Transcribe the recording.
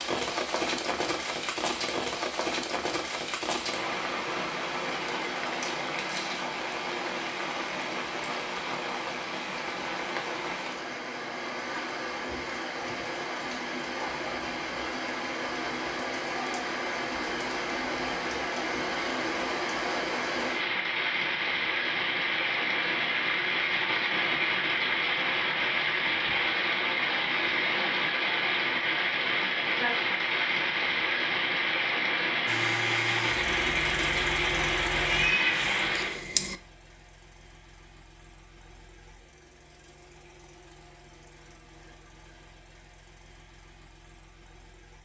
(no speech)